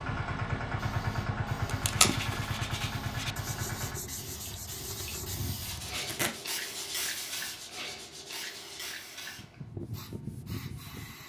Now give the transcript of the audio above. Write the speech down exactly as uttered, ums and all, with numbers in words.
(no speech)